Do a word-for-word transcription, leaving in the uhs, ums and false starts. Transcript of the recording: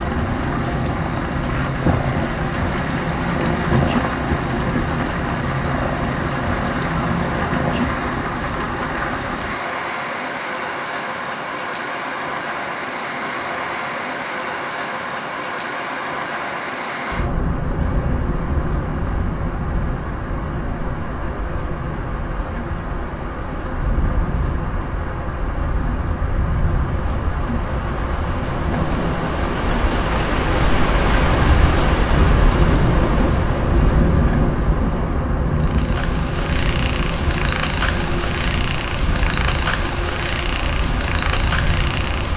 (no speech)